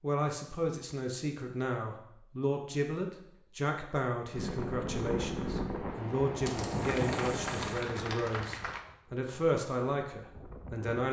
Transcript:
Well, I suppose it's no secret now. Lord Giblet? Jack bowed his congratulations, and Lord Giblet again blushed as red as a rose. And at first I like her, and then I